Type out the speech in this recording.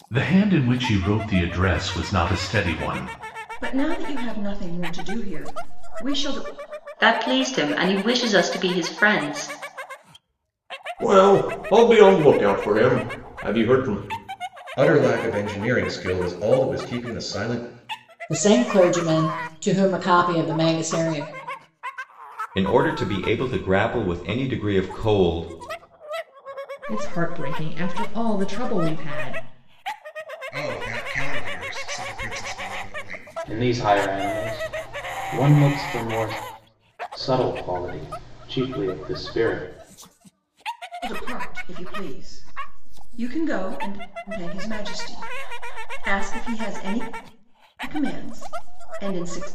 The hand in which you wrote the address was not a steady one. But now that you have nothing more to do here, we shall... That pleased him, and he wishes us to be his friends. Well, I'll be on the lookout for him. Have you heard from him? Utter lack of engineering skill is all that was keeping the silent... The same clergyman to whom a copy of the Magus Arium. In order to be able to grapple with any degree of cold... It's heartbreaking after all the trouble we've had. Oh, that countervirus, said the princess volubly. In these higher animals, one looks for more subtle qualities, chiefly of the spirit. Depart, if you please. You can go and thank His Majesty. Ask if he has any commands, and in 6